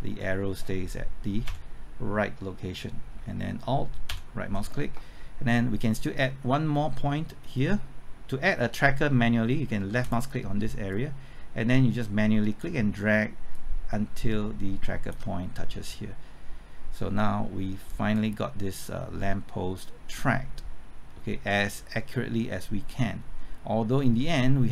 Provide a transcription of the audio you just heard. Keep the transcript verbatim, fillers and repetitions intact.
the arrow stays at the right location, and then Alt, right mouse click, and then we can still add one more point here. To add a tracker manually, you can left mouse click on this area, and then you just manually click and drag until the tracker point touches here. So now we finally got this uh, lamppost tracked, okay, as accurately as we can. Although in the end we